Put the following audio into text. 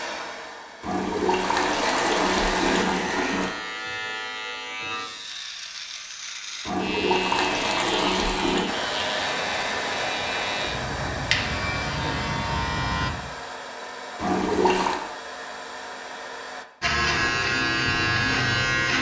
(no speech)